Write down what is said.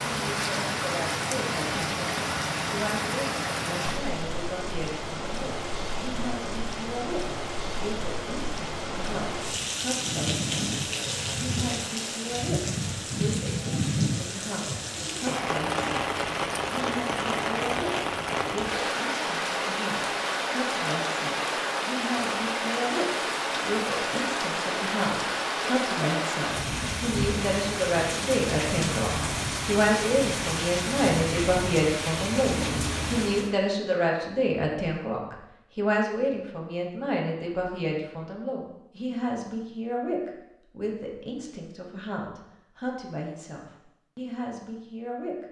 Quindi adesso dovrà spiegare sempre he wants is from the inside and you got here from the moon. Quindi adesso dovrà today at 10 o'clock. He was waiting for me at 9 at the barrière de Fontainebleau. He has been here a week with the instinct of a hound, hunting by himself. He has been here a week.